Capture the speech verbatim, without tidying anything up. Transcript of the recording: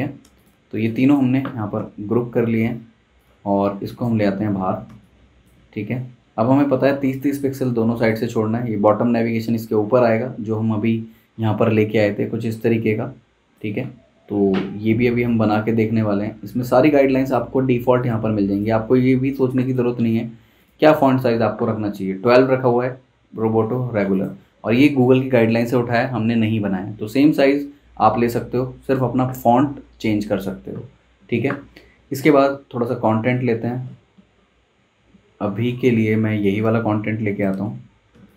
तो ये तीनों हमने यहाँ पर ग्रुप कर लिए हैं और इसको हम ले आते हैं बाहर, ठीक है। अब हमें पता है तीस तीस पिक्सल दोनों साइड से छोड़ना है। ये बॉटम नेविगेशन इसके ऊपर आएगा जो हम अभी यहाँ पर लेके आए थे, कुछ इस तरीके का, ठीक है। तो ये भी अभी हम बना के देखने वाले हैं। इसमें सारी गाइडलाइंस आपको डिफ़ॉल्ट यहाँ पर मिल जाएंगी। आपको ये भी सोचने की ज़रूरत नहीं है क्या फ़ॉन्ट साइज़ आपको रखना चाहिए। ट्वेल्व रखा हुआ है रोबोटो रेगुलर, और ये गूगल की गाइडलाइन से उठाया, हमने नहीं बनाया। तो सेम साइज़ आप ले सकते हो, सिर्फ अपना फ़ॉन्ट चेंज कर सकते हो, ठीक है। इसके बाद थोड़ा सा कंटेंट लेते हैं। अभी के लिए मैं यही वाला कंटेंट लेके आता हूँ,